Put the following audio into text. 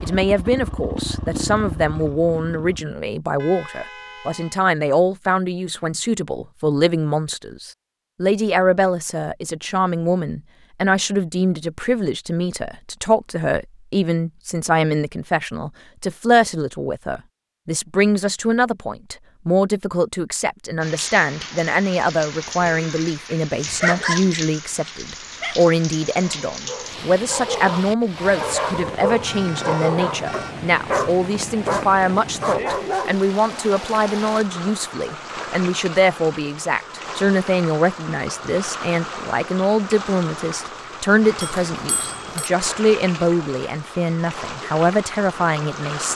It may have been, of course, that some of them were worn originally by water, but in time they all found a use when suitable for living monsters. Lady Arabella, sir, is a charming woman, and I should have deemed it a privilege to meet her, to talk to her, even since I am in the confessional, to flirt a little with her. This brings us to another point, more difficult to accept and understand than any other requiring belief in a base not usually accepted, or indeed entered on, whether such abnormal growths could have ever changed in their nature. Now, all these things require much thought, and we want to apply the knowledge usefully, and we should therefore be exact. Sir Nathaniel recognized this, and, like an old diplomatist, turned it to present use, justly and boldly, and fear nothing, however terrifying it may seem.